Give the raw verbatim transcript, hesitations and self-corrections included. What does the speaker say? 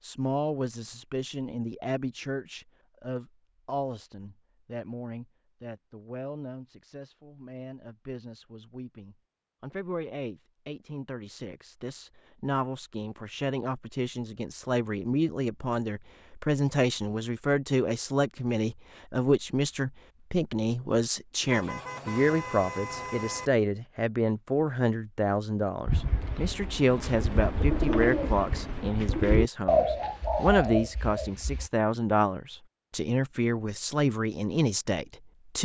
Small was the suspicion in the Abbey Church of Alliston that morning that the well-known successful man of business was weeping. On February eighth, eighteen thirty-six, this novel scheme for shutting off petitions against slavery immediately upon their presentation was referred to a select committee, of which Mister Pinckney was chairman. The yearly profits, it is stated, have been four hundred thousand dollars. Mister Childs has about fifty rare clocks in his various homes, one of these costing six thousand dollars, to interfere with slavery in any state.